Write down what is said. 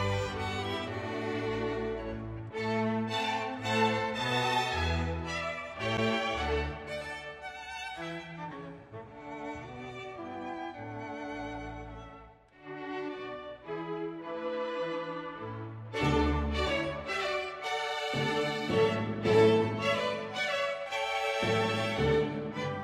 (no speech)